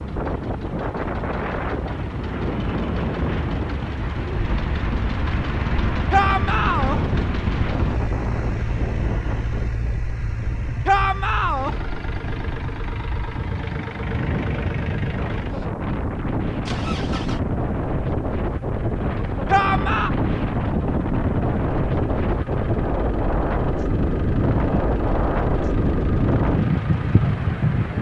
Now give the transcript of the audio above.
(no speech)